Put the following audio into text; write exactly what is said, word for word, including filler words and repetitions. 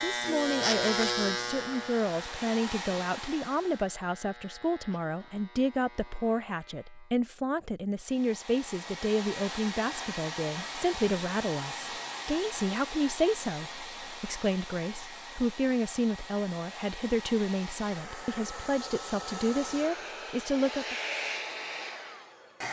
This morning I overheard certain girls planning to go out to the Omnibus House after school tomorrow and dig up the poor Hatchet and flaunt it in the seniors' faces the day of the opening basketball game, simply to rattle us. "Daisy, how can you say so?" exclaimed Grace, who, fearing a scene with Eleanor, had hitherto remained silent. "It has pledged itself to do this year is to look up